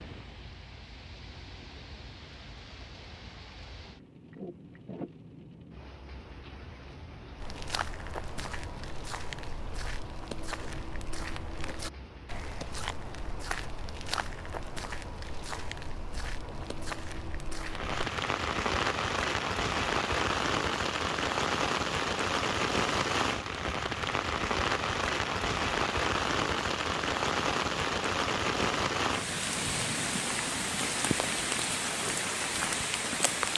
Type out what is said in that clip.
(no speech)